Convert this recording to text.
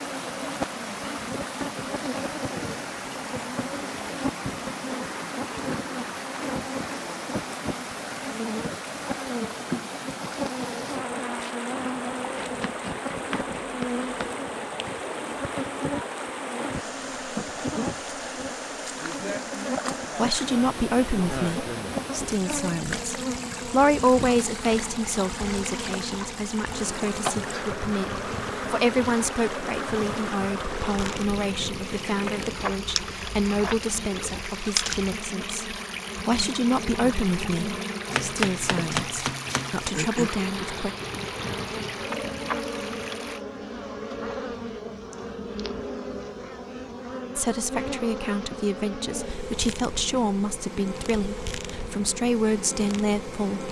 Why should you not be open with me? Still silence. Laurie always effaced himself on these occasions as much as courtesy would permit, for everyone spoke gratefully in ode, poem and oration of the founder of the college and noble dispenser of his beneficence. Why should you not be open with me? Still silence. Not to trouble Dan with questions. Satisfactory account of the adventures which he felt sure must have been thrilling. From stray words Dan let fall